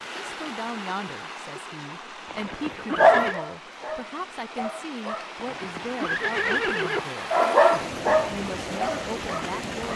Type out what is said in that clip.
"Let's go down yonder," says he, and peep through the keyhole. "Perhaps I can see what is there without opening the door." "You must never open that door